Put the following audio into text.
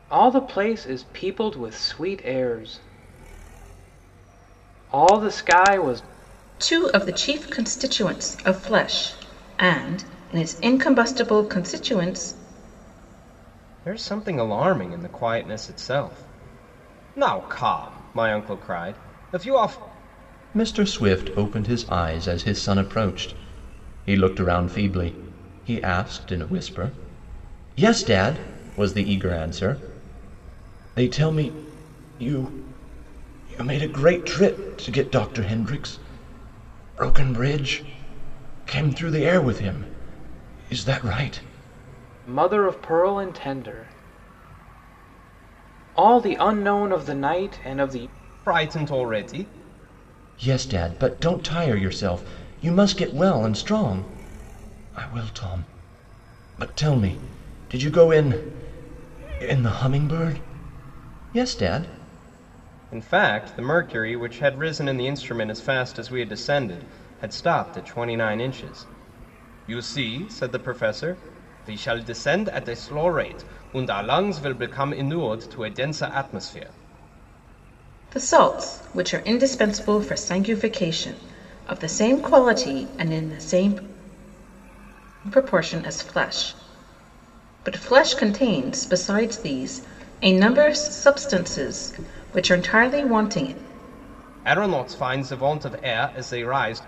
All the place is peopled with sweet airs. All the sky was 2 of the chief constituents of flesh, and in its incombustible constituents. There's something alarming in the quietness itself. Now come, my uncle cried. If you are... Mr. Swift opened his eyes as his son approached. He looked around feebly. He asked in a whisper. Yes, Dad, was the eager answer. They tell me you made a great trip to get Dr. Hendricks. Broken Bridge. Came through the air with him. Is that right? Mother of pearl and tender. All the unknown of the night and of the... Frightened already? Yes, Dad, but don't tire yourself. You must get well and strong. I will, Tom. But tell me, did you go in the Hummingbird? Yes, Dad. In fact, the mercury, which had risen in the instrument as fast as we had descended, had stopped at 29 inches. You see, said the professor, we shall descend at a slow rate, and our lungs will become inured to a denser atmosphere. The salts, which are indispensable for sanguification, of the same quality and in the same proportion as flesh. But flesh contains, besides these, a number of substances which are entirely wanting. Aeronauts find the want of air as they rise.